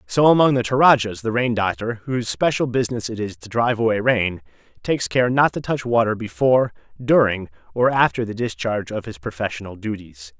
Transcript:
So among the Torajas, the rain doctor, whose special business it is to drive away rain, takes care not to touch water before, during, or after the discharge of his professional duties.